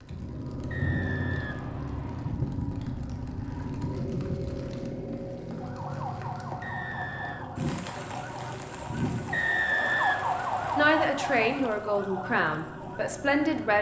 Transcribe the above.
Neither a train nor a golden crown, but splendid red